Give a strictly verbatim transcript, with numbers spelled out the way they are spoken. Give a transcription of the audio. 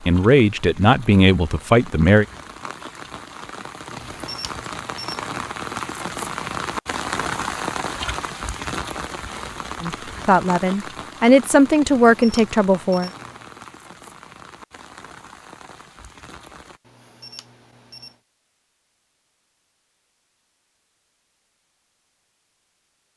enraged at not being able to fight the Mary. Thought Levin, and it's something to work and take trouble for.